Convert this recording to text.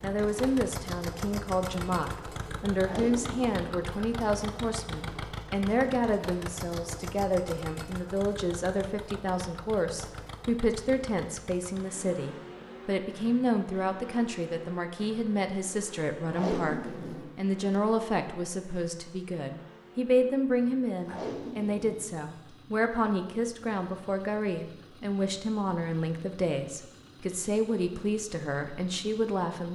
Now there was in this town a king called Jamak, under whose hand were 20,000 horsemen, and there gathered themselves together to him from the villages other 50,000 horse, who pitched their tents facing the city. But it became known throughout the country that the Marquis had met his sister at Rudham Park, and the general effect was supposed to be good. He bade them bring him in, and they did so, whereupon he kissed ground before Gharib, and wished him honor and length of days, could say what he pleased to her, and she would laugh and